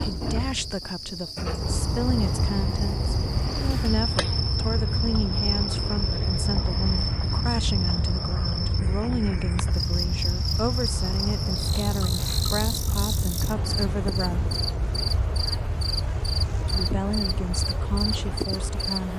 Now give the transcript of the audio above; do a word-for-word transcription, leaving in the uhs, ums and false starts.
He dashed the cup to the floor, spilling its contents. With an effort, tore the clinging hands from her and sent the woman crashing onto the ground, rolling against the brazier, oversetting it and scattering brass pots and cups over the rug. Rebelling against the calm she forced upon her.